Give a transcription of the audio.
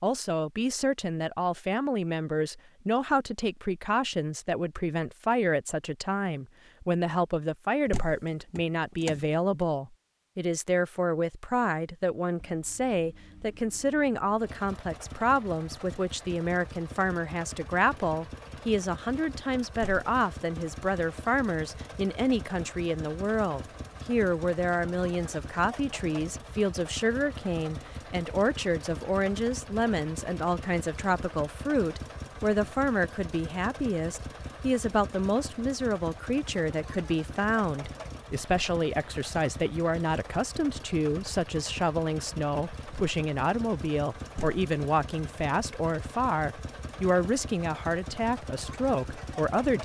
Also, be certain that all family members know how to take precautions that would prevent fire at such a time, when the help of the fire department may not be available. It is therefore with pride that one can say that considering all the complex problems with which the American farmer has to grapple, he is 100 times better off than his brother farmers in any country in the world. Here, where there are millions of coffee trees, fields of sugar cane, and orchards of oranges, lemons, and all kinds of tropical fruit, where the farmer could be happiest, he is about the most miserable creature that could be found. Especially exercise that you are not accustomed to, such as shoveling snow, pushing an automobile, or even walking fast or far, you are risking a heart attack, a stroke, or other